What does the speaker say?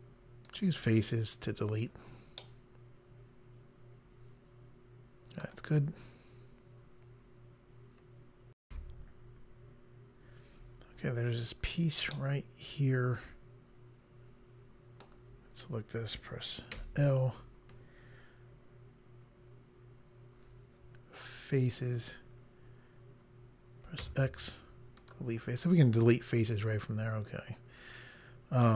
Choose faces to delete. That's good. Okay, there's this piece right here. Select this, press L. Faces. Press X. Delete face. So we can delete faces right from there. Okay.